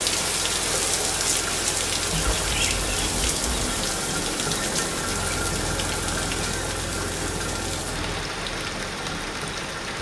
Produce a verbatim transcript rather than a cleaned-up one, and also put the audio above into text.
(no speech)